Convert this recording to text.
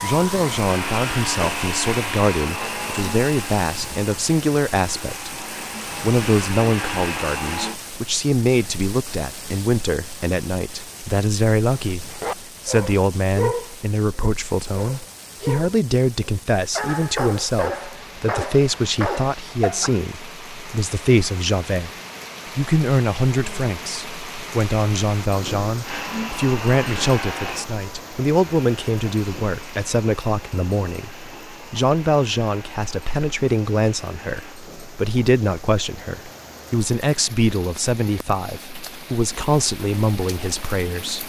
Jean Valjean found himself in a sort of garden which was very vast and of singular aspect, one of those melancholy gardens which seem made to be looked at in winter and at night. "That is very lucky," said the old man in a reproachful tone. He hardly dared to confess, even to himself, that the face which he thought he had seen was the face of Javert. "You can earn 100 francs, went on Jean Valjean, "if you will grant me shelter for this night." When the old woman came to do the work at 7 o'clock in the morning, Jean Valjean cast a penetrating glance on her, but he did not question her. He was an ex-beadle of 75, who was constantly mumbling his prayers.